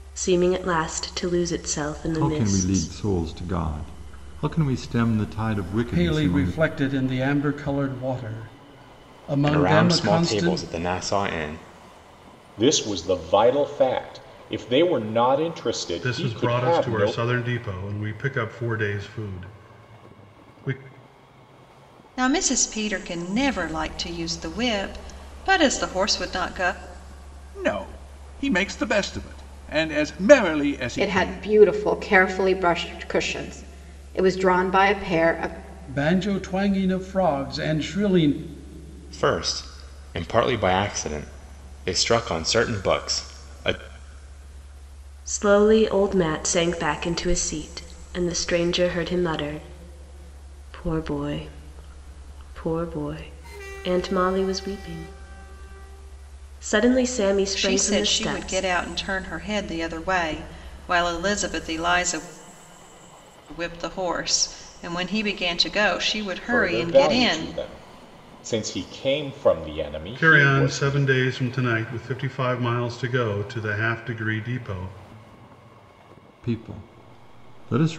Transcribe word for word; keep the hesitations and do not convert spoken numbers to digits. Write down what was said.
seeming at last to lose itself in the How mists. How can we lead souls to God? How can we stem the tide of wickedness? Palely reflected in the amber-colored water. Among and around them small constant... tables at the Nassau Inn. This was the vital fact. If they were not interested, this has brought us to no... our southern depot, and we pick up four days' food. We... Now, Missus Peterkin never liked to use the whip, but as the horse would not go... No, he makes the best of it, and as merrily as he It can. Had beautiful, carefully brushed cushions. It was drawn by a pair of... banjo twanging of frogs and shrilling... First, and partly by accident, they struck on certain books. A... Slowly old Matt sank back into his seat, and the stranger heard him mutter, "Poor boy, poor boy." Aunt Molly was weeping. Suddenly Sammy sprang from the steps. She said she would get out and turn her head the other way, while Elizabeth Eliza whipped the horse, and when he began to go, she would hurry and get in. Since he came from the enemy... Carry on was... seven days from tonight with fifty-five miles to go to the half-degree depot. People, let us